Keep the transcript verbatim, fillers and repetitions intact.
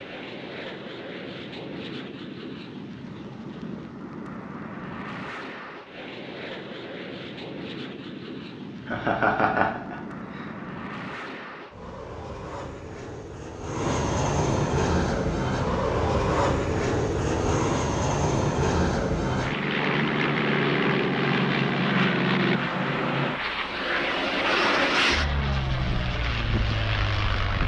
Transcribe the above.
(no speech)